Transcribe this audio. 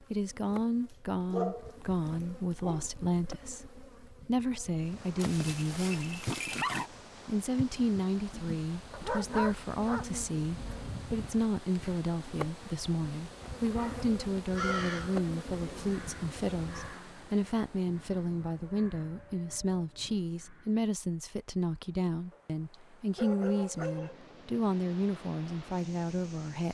It is gone, gone, gone with lost Atlantis. Never say I didn't give you warning. In 1793, it was there for all to see, but it's not in Philadelphia this morning. We walked into a dirty little room full of flutes and fiddles, and a fat man fiddling by the window in a smell of cheese and medicines fit to knock you down, and King Louis men do on their uniforms and fight it out over our heads.